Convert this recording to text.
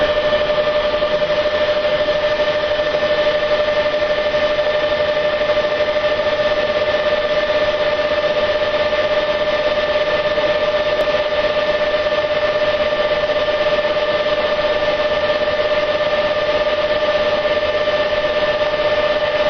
(no speech)